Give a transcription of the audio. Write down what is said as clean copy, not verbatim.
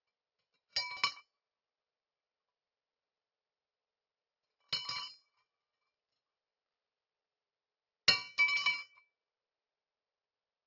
(no speech)